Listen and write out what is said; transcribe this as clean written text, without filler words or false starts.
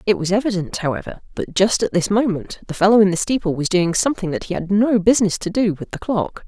It was evident, however, that just at this moment the fellow in the steeple was doing something that he had no business to do with the clock.